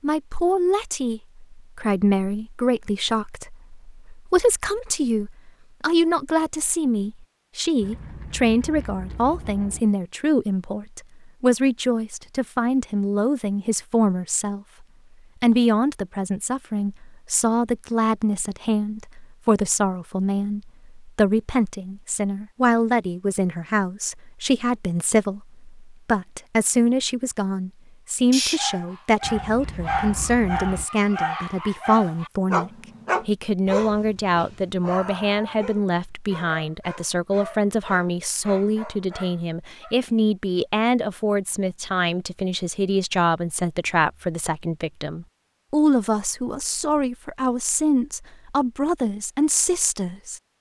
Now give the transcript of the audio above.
"My poor Letty!" cried Mary, greatly shocked. "What has come to you? Are you not glad to see me?" She, trained to regard all things in their true import, was rejoiced to find him loathing his former self, and beyond the present suffering saw the gladness at hand for the sorrowful man, the repenting sinner. While Letty was in her house, she had been civil, but as soon as she was gone, seemed to show that she held her concerned in the scandal that had befallen Thornwick. He could no longer doubt that De Morbihan had been left behind at the Circle of Friends of Harmony solely to detain him, if need be, and afford Smith time to finish his hideous job and set the trap for the second victim. "All of us who are sorry for our sins are brothers and sisters,"